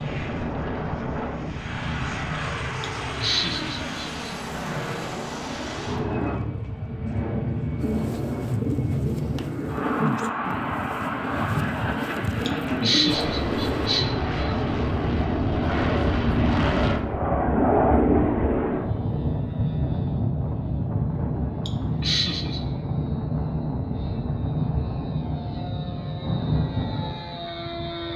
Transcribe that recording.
(no speech)